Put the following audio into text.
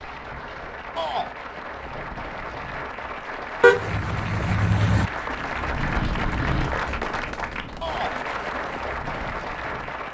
(no speech)